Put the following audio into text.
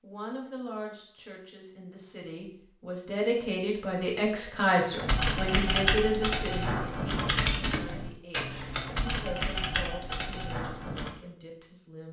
One of the large churches in the city was dedicated by the ex-Kaiser when he visited the city in 1838. He dipped his limb